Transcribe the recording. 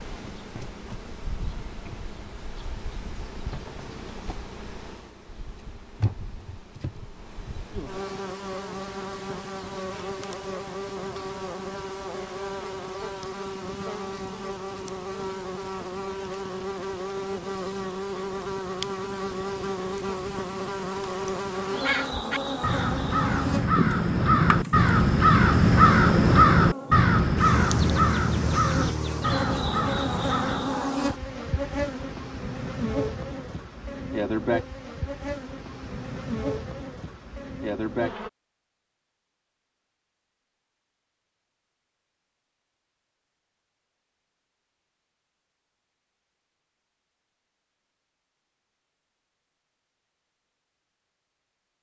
Yeah, they're back. Yeah, they're back.